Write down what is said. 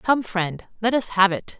Come, friend, let us have it.